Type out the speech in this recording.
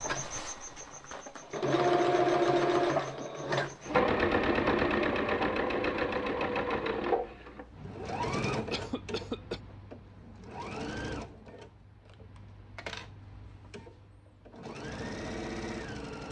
(no speech)